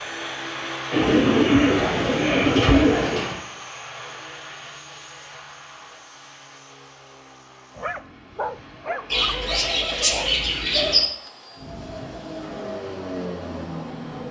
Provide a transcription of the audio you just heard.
(no speech)